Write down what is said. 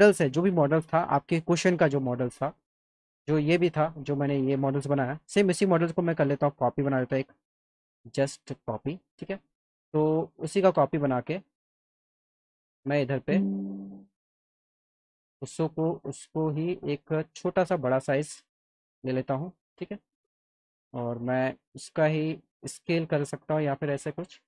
Models है, जो भी मॉडल्स था आपके क्वेश्चन का, जो मॉडल्स था, जो ये भी था, जो मैंने ये मॉडल्स बनाया, सेम इसी मॉडल्स को मैं कर लेता हूँ, कॉपी बना लेता हूँ, एक जस्ट कॉपी, ठीक है। तो उसी का कॉपी बना के मैं इधर पे उसको ही एक छोटा सा बड़ा साइज ले लेता हूँ, ठीक है। और मैं उसका ही स्केल कर सकता हूँ या फिर ऐसे कुछ,